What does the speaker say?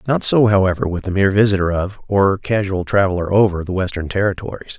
Not so, however, with the mere visitor of, or casual traveler over, the Western Territories.